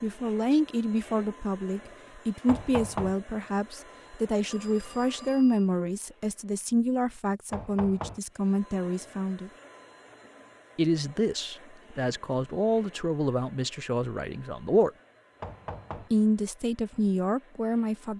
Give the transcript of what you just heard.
Before laying it before the public, it would be as well, perhaps, that I should refresh their memories as to the singular facts upon which this commentary is founded. It is this that has caused all the trouble about Mr. Shaw's writings on the war. In the state of New York, where my father